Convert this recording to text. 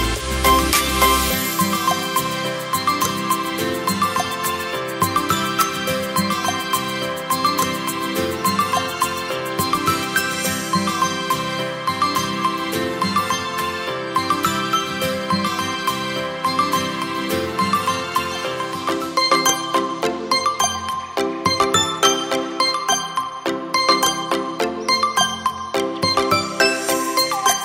(no speech)